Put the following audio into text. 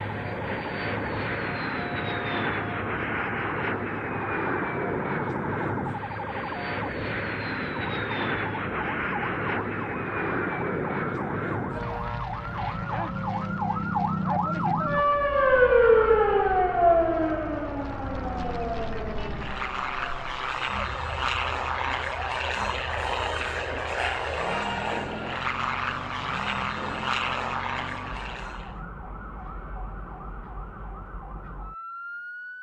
(no speech)